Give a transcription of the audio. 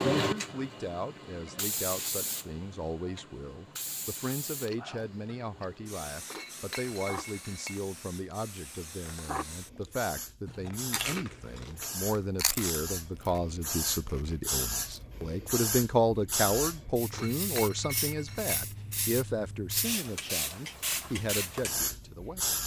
Treasures leaked out, as leak out such things always will. The friends of age had many a hearty laugh, but they wisely concealed from the object of their merriment the fact that they knew anything more than appeared of the cause of his supposed illness. Blake would have been called a coward, poltroon, or something as bad, if, after seeing the challenge, he had objected to the weapon.